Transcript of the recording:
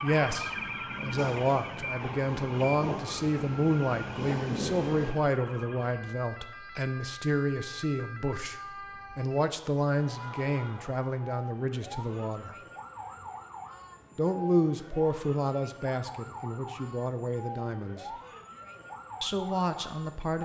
Yes, as I walked I began to long to see the moonlight gleaming silvery white over the wide veldt and mysterious sea of bush, and watch the lines of game traveling down the ridges to the water. Don't lose poor Foulata's basket in which you brought away the diamonds. I shall watch on the part